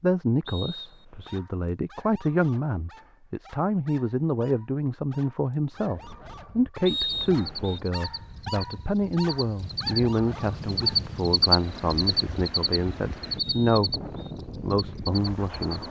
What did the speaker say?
"There's Nicholas," pursued the lady, "quite a young man. It's time he was in the way of doing something for himself. And Kate, too, poor girl, without a penny in the world." Newman cast a wistful glance on Mrs. Nickleby and said, "No," most unblushing.